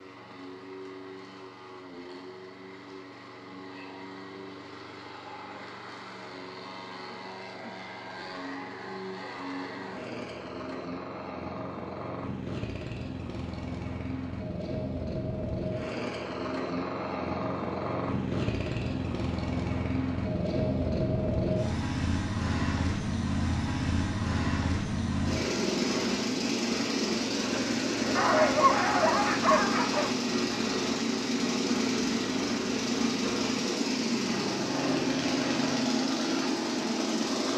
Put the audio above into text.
(no speech)